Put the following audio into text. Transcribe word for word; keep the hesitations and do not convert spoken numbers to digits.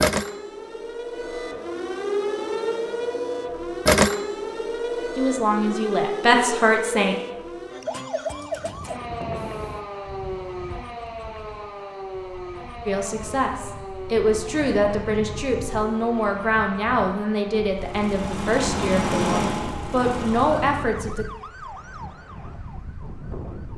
Do as long as you live. Beth's heart sank. Real success. It was true that the British troops held no more ground now than they did at the end of the first year of the war, but no efforts of the